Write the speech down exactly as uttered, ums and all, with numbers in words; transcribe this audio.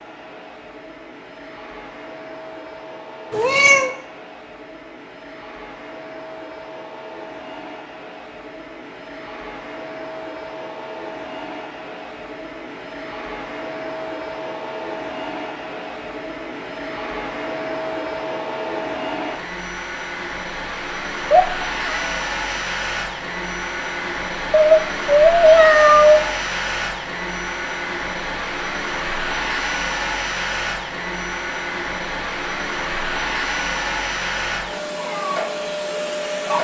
(no speech)